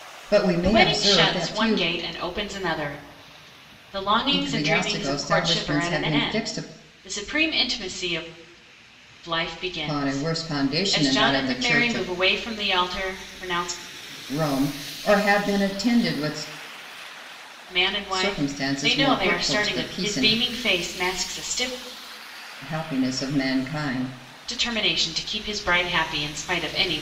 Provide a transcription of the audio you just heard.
But we may the wedding shuts one gate and opens another. The longings and dreamings of courtship are at an end. The supreme intimacy of life begins. On a worse foundation as John and Mary move away from the altar, pronounce Rome, or have been attended with man and wife, they know they are starting with his beaming face masks a stiff happiness of mankind. Determination to keep his bride happy in spite of any